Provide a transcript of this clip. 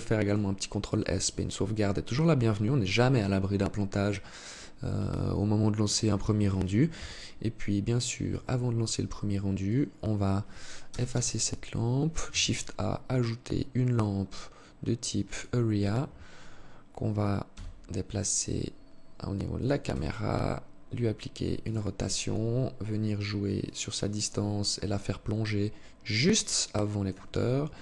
faire également un petit CTRL S, mais une sauvegarde est toujours la bienvenue, on n'est jamais à l'abri d'un plantage au moment de lancer un premier rendu. Et puis bien sûr, avant de lancer le premier rendu, on va effacer cette lampe, Shift A, ajouter une lampe de type Area, qu'on va déplacer au niveau de la caméra, lui appliquer une rotation, venir jouer sur sa distance et la faire plonger juste avant l'écouteur.